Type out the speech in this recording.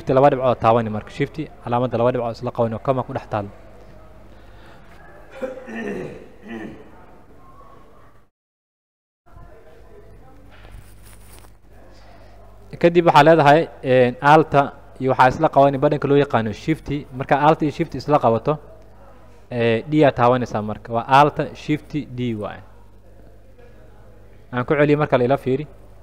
لبا دبعود تاواني marka shifti calaamada laba dhibcood isla qawan oo kama ku dhex taal kadib waxa leedahay alta iyo waxa isla qawan badhanka loo yaqaan shifti marka alta iyo shifti isla qabato d taawanaysa marka waa alta shifti d aan ku celiyo marka la ila fiiri